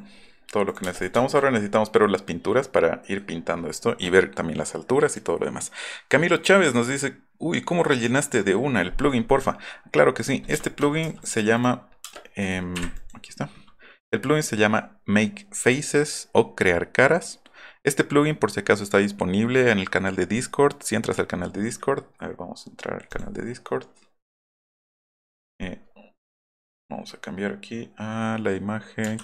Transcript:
todo lo que necesitamos. Ahora necesitamos pero las pinturas para ir pintando esto y ver también las alturas y todo lo demás. Camilo Chávez nos dice, uy, ¿cómo rellenaste de una el plugin, porfa? Claro que sí, este plugin se llama, aquí está, el plugin se llama Make Faces o Crear Caras. Este plugin por si acaso está disponible en el canal de Discord. Si entras al canal de Discord, a ver, vamos a entrar al canal de Discord. Vamos a cambiar aquí a la imagen